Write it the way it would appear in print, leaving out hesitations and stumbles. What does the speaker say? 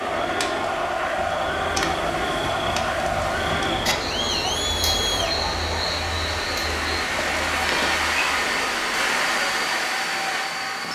(no speech)